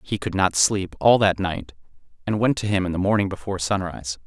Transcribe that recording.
He could not sleep all that night, and went to him in the morning before sunrise.